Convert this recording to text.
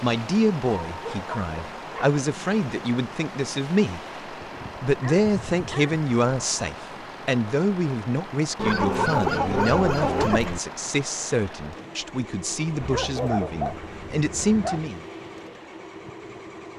"My dear boy," he cried, "I was afraid that you would think this of me. But there, thank heaven, you are safe. And though we have not rescued your father, we know enough to make success certain. We could see the bushes moving, and it seemed to me